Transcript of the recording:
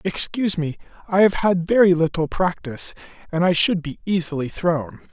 Excuse me, I have had very little practice, and I should be easily thrown.